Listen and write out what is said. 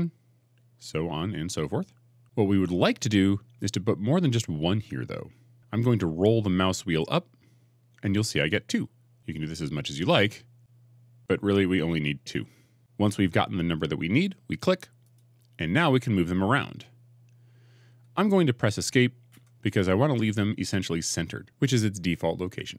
so on and so forth. What we would like to do is to put more than just one here, though. I'm going to roll the mouse wheel up, and you'll see I get 2. You can do this as much as you like, but really we only need 2. Once we've gotten the number that we need, we click, and now we can move them around. I'm going to press Escape because I want to leave them essentially centered, which is its default location.